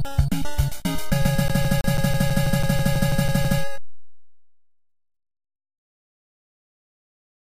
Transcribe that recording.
(no speech)